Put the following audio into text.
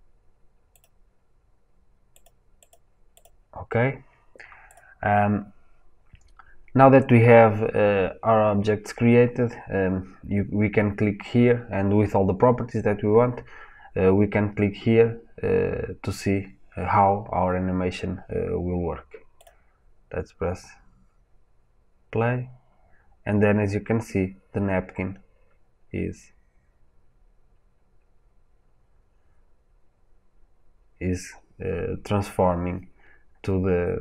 Okay, now that we have our objects created, we can click here, and with all the properties that we want, we can click here to see how our animation will work. Let's press play, and then as you can see, the napkin is transforming to the